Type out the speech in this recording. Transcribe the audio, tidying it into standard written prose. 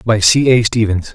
by C.A. Stevens.